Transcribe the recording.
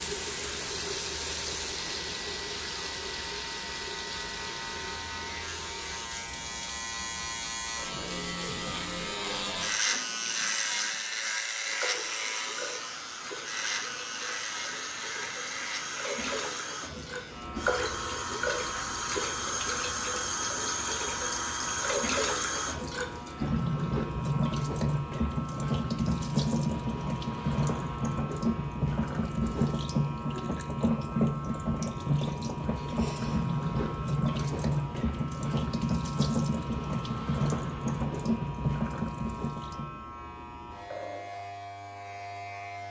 (no speech)